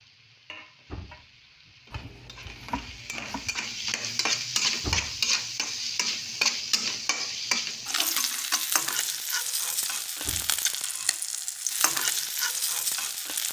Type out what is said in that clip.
(no speech)